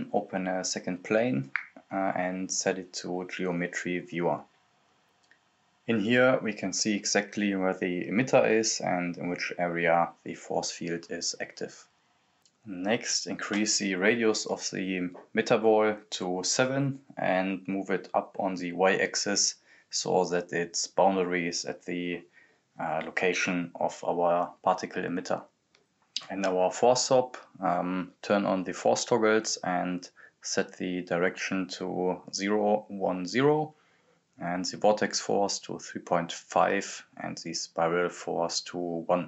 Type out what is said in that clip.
open a second plane and set it to Geometry Viewer. In here we can see exactly where the emitter is and in which area the force field is active. Next, increase the radius of the emitter ball to 7 and move it up on the y-axis so that its boundary is at the location of our particle emitter. In our force swap, turn on the force toggles and set the direction to 0, 1, 0 and the vortex force to 3.5 and the spiral force to 1.